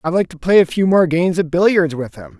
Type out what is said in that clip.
I'd like to play a few more games of billiards with him.